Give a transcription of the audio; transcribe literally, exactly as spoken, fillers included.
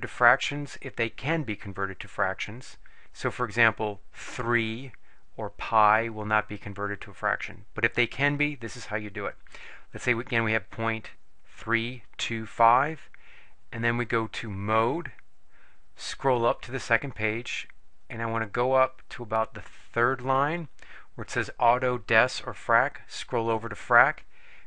to fractions if they can be converted to fractions. So for example, three or pi will not be converted to a fraction. But if they can be, this is how you do it. Let's say again we have zero point three two five, and then we go to mode, scroll up to the second page, and I want to go up to about the third line where it says auto des or frac. Scroll over to frac,